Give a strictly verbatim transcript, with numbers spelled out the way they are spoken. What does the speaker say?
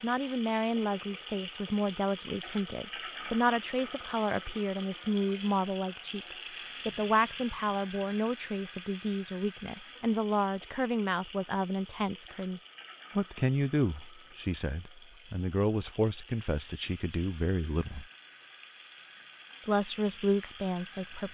Not even Marion Leslie's face was more delicately tinted, but not a trace of color appeared on the smooth, marble-like cheeks. Yet the waxen pallor bore no trace of disease or weakness, and the large, curving mouth was of an intense crimson. "What can you do?" she said, and the girl was forced to confess that she could do very little. The lustrous blue expanse like purple